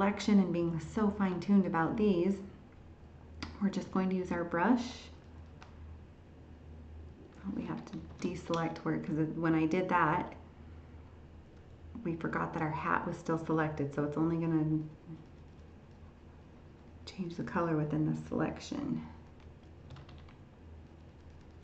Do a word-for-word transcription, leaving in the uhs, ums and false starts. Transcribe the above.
selection and being so fine-tuned about these, we're just going to use our brush. We have to deselect where, because when I did that, we forgot that our hat was still selected, so it's only going to change the color within the selection.